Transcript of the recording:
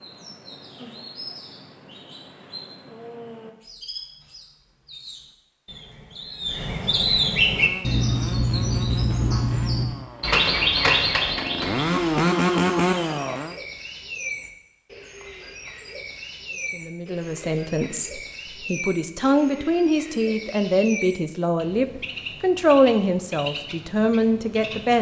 In the middle of a sentence. He put his tongue between his teeth and then bit his lower lip, controlling himself, determined to get the best